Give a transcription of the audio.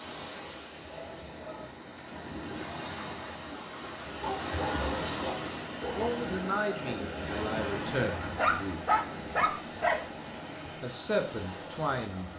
All denied me till I returned from you. A serpent twined